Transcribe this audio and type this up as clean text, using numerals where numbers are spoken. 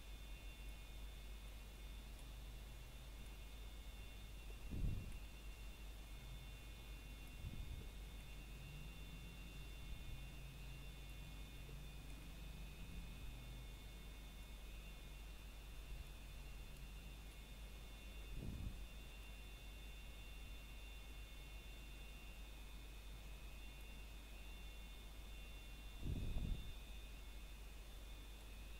(no speech)